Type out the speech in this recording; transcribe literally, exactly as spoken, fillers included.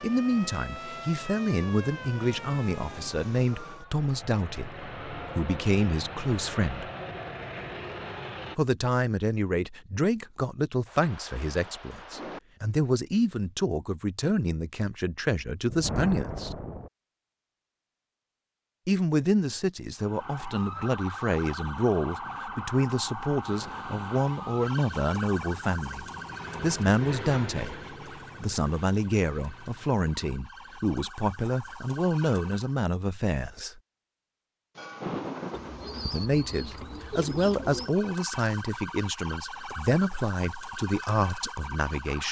In the meantime, he fell in with an English army officer named Thomas Doughty, who became his close friend. For the time, at any rate, Drake got little thanks for his exploits, and there was even talk of returning the captured treasure to the Spaniards. Even within the cities, there were often bloody frays and brawls between the supporters of one or another noble family. This man was Dante, the son of Alighiero, a Florentine, who was popular and well known as a man of affairs. The natives, as well as all the scientific instruments, then applied to the art of navigation.